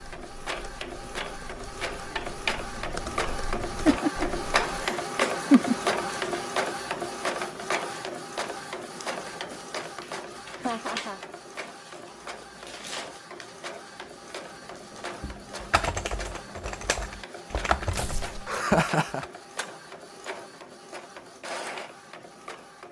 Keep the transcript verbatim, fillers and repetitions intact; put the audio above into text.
Ha ha ha.